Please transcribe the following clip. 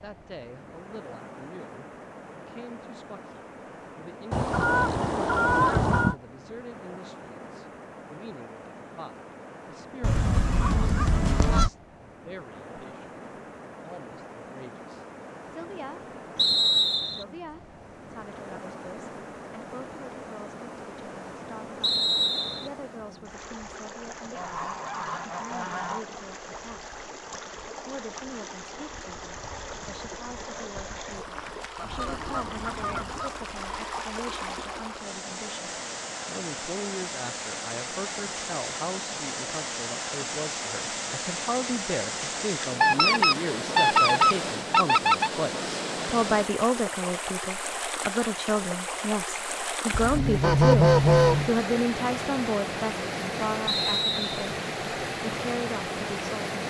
That day, a little after noon, came to Swahili, where the Indians to the deserted English fields, believing that they could find the spirit of very impatient, almost outrageous. Sylvia! Sylvia! sounded her mother's voice, and both little girls looked at each other with startled eyes. The other girls were between Sylvia and the others, and Diana moved towards the cat. Nor did any of them speak to her, as she paused at the word of baby. She recalled her mother would insist upon an explanation of her untidy condition. More than 20 years after, I have heard her tell how sweet and comfortable that place was to her. I can hardly bear to think of the many years steps I have taken to come to this place. Told by the older colored people, of little children, yes, of grown people too, who had been enticed on board vessels from far-off African coasts, and carried off to be sold.